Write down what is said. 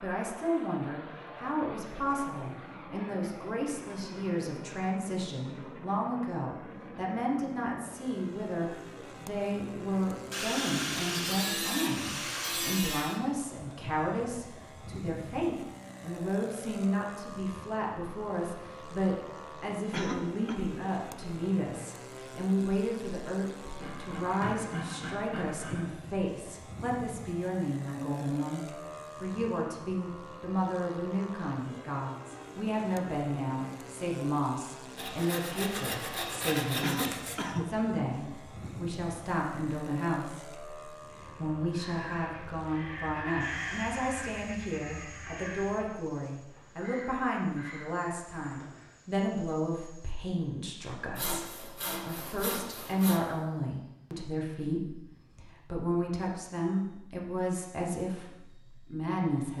but I still wonder how it was possible in those graceless years of transition long ago that men did not see whither they were going and went on, in blindness and cowardice to their fate, and the road seemed not to be flat before us, but as if it were leaping up to meet us, and we waited for the earth to rise and strike us in the face. Let this be your name, my golden one, for you are to be the mother of a new kind of gods. We have no bed now, save the moss, and no future, save the moss. Someday, we shall stop and build a house, when we shall have gone far enough. And as I stand here at the door of glory, I look behind me for the last time. Then a blow of pain struck us, our first and our only, to their feet. But when we touched them, it was as if madness had